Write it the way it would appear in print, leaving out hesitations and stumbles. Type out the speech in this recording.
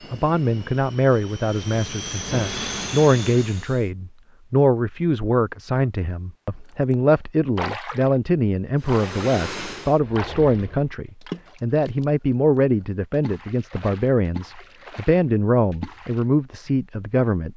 A bondman could not marry without his master's consent, nor engage in trade, nor refuse work assigned to him. Having left Italy, Valentinian, Emperor of the West, thought of restoring the country, and that he might be more ready to defend it against the barbarians, abandoned Rome and removed the seat of the government